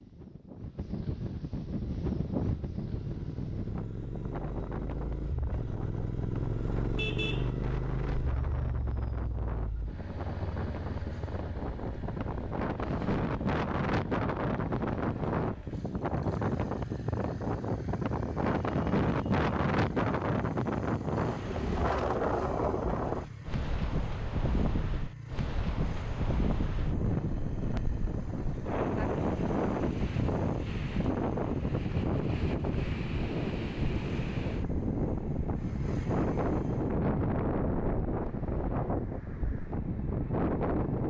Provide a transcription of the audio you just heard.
(no speech)